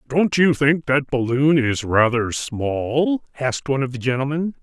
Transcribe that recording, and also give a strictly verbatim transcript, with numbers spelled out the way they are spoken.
"Don't you think that balloon is rather small?" asked one of the gentlemen.